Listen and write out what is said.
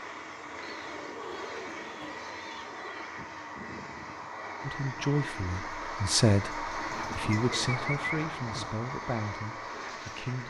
him joyfully and said, if he would set her free from the spell that bound her, the kingdom